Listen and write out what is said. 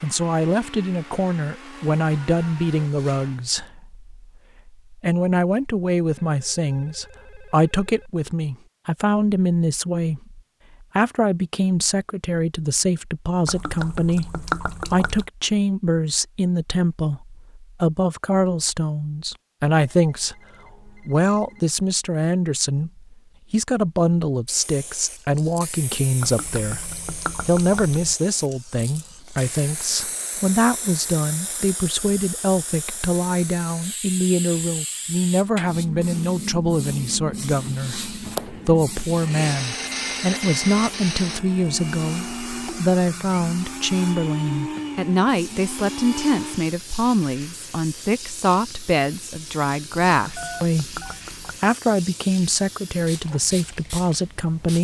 And so I left it in a corner when I'd done beating the rugs. And when I went away with my things, I took it with me. I found him in this way. After I became secretary to the Safe Deposit Company, I took chambers in the temple above Cardlestones. And I thinks, well, this Mr. Anderson, he's got a bundle of sticks and walking canes up there. He'll never miss this old thing, I thinks. When that was done, they persuaded Elphick to lie down in the inner room, me never having been in no trouble of any sort, Governor, though a poor man. And it was not until 3 years ago that I found Chamberlain. At night, they slept in tents made of palm leaves on thick, soft beds of dried grass. After I became secretary to the Safe Deposit Company,